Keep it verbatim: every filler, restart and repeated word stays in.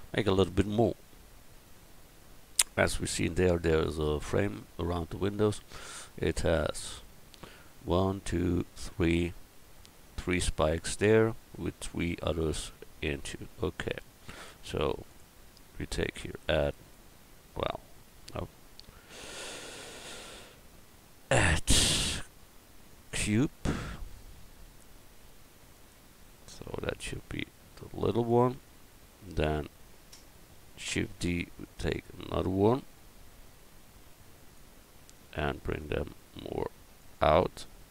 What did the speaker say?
make a little bit more. As we see there, there is a frame around the windows. It has one, two, three, three spikes there with three others into. Okay, so we take here add, well, no, add cube. So that should be the little one. Then Shift D would take another one and bring them more out.